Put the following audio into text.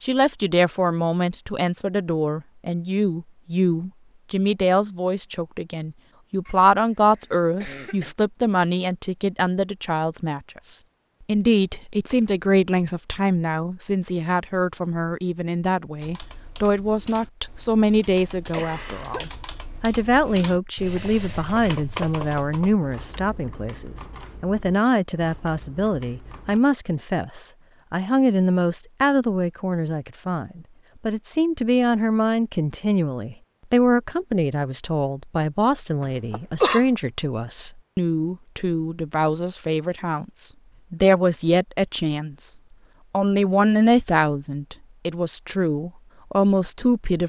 She left you there for a moment to answer the door, and you, Jimmie Dale's voice choked again, you plod on God's earth, you slipped the money and ticket under the child's mattress. Indeed, it seemed a great length of time now since he had heard from her even in that way, though it was not so many days ago after all. I devoutly hoped she would leave it behind in some of our numerous stopping places, and with an eye to that possibility, I must confess, I hung it in the most out-of-the-way corners I could find. But it seemed to be on her mind continually. They were accompanied, I was told, by a Boston lady, a stranger to us. New, too, the Wowzers' favorite hounds. There was yet a chance. Only 1 in 1,000. It was true, almost too pitiful